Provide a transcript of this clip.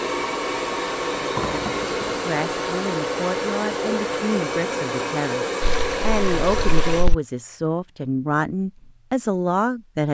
Grass grew in the courtyard and between the bricks of the terrace, and an open door was as soft and rotten as a log that